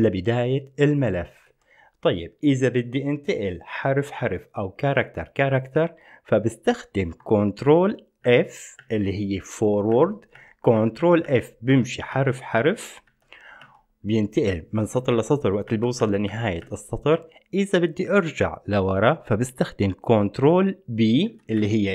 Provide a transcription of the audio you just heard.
لبداية الملف. طيب إذا بدي انتقل حرف حرف أو كاركتر فبستخدم كنترول F اللي هي فورورد. كنترول F بمشي حرف حرف بينتقل من سطر لسطر وقت اللي بوصل لنهاية السطر. إذا بدي أرجع لورا فبستخدم كنترول B اللي هي